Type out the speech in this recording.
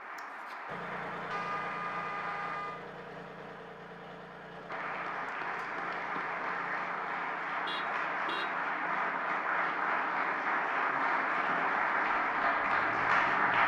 (no speech)